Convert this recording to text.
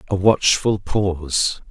A watchful pause.